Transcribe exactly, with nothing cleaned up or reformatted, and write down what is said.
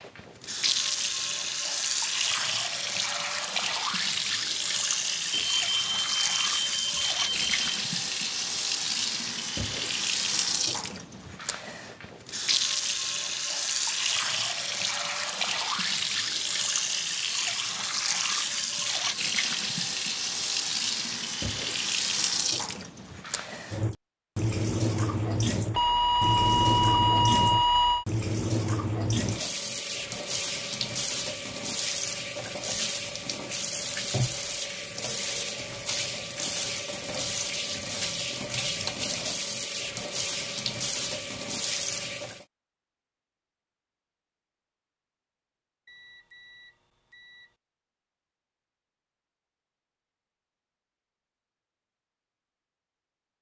(no speech)